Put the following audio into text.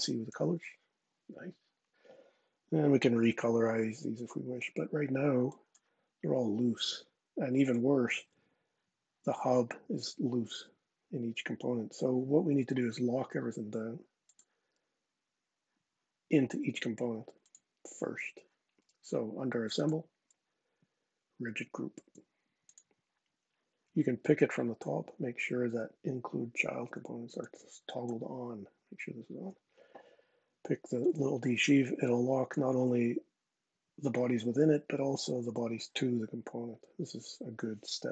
see with the colors. Nice. And we can recolorize these if we wish, but right now they're all loose. And even worse, the hub is loose in each component. So what we need to do is lock everything down into each component first. So under Assemble, Rigid Group. You can pick it from the top. Make sure that Include Child Components are toggled on. Make sure this is on. Pick the little D sheave. It'll lock not only the bodies within it, but also the bodies to the component. This is a good step.